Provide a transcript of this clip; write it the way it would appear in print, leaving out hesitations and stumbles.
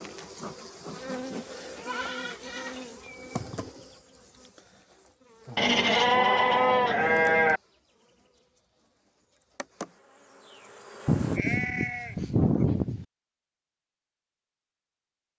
(no speech)